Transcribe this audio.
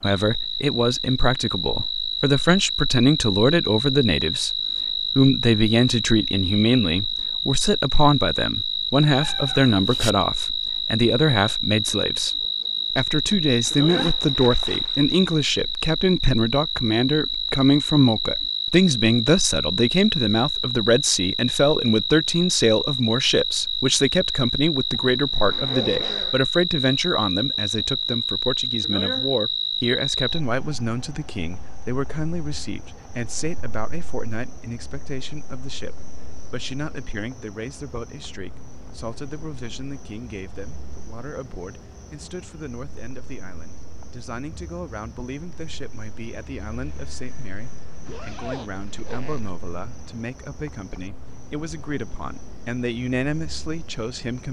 However, it was impracticable, for the French, pretending to lord it over the natives, whom they began to treat inhumanely, were set upon by them, 1/2 of their number cut off, and the other half made slaves. After 2 days they met with the Dorothy, an English ship, Captain Penradoc, commander, coming from Mocha. Things being thus settled, they came to the mouth of the Red Sea, and fell in with 13 sail of more ships, which they kept company with the greater part of the day, but afraid to venture on them, as they took them for Portuguese men of war. Here, as Captain White was known to the king, they were kindly received, and stayed about a fortnight in expectation of the ship. But she not appearing, they raised their boat a streak, salted the provision the king gave them, put water aboard, and stood for the north end of the island, designing to go around, believing the ship might be at the island of St. Mary, and going round to Ambonovola to make up a company. It was agreed upon, and they unanimously chose him